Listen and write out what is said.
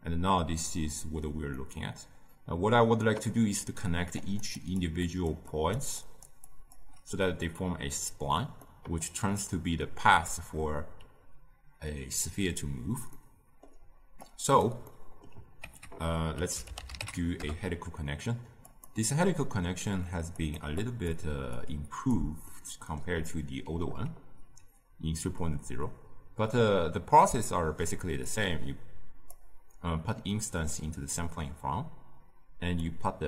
And now this is what we're looking at. What I would like to do is to connect each individual points so that they form a spline, which turns to be the path for a sphere to move. So let's do a helical connection. This helical connection has been a little bit improved compared to the older one in 3.0, but the processes are basically the same. You put instance into the sampling farm, and you put the